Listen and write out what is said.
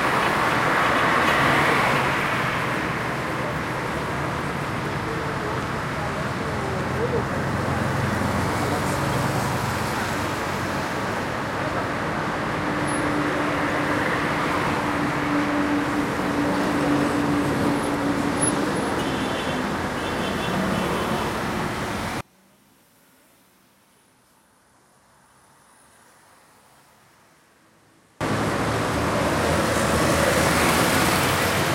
(no speech)